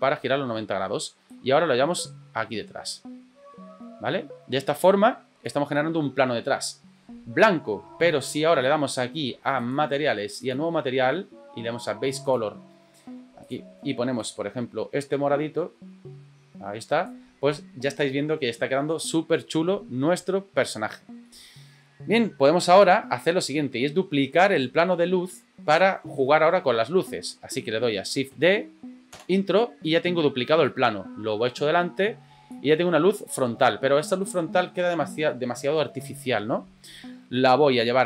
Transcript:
para girarlo 90 grados. Y ahora lo llevamos aquí detrás, ¿vale? De esta forma estamos generando un plano detrás blanco, pero si ahora le damos aquí a materiales y a nuevo material y le damos a base color aquí y ponemos, por ejemplo, este moradito, ahí está, pues ya estáis viendo que está quedando súper chulo nuestro personaje. Bien, podemos ahora hacer lo siguiente, y es duplicar el plano de luz para jugar ahora con las luces. Así que le doy a Shift D, Intro, y ya tengo duplicado el plano. Lo echo delante y ya tengo una luz frontal, pero esta luz frontal queda demasiado artificial, ¿no? La voy a llevar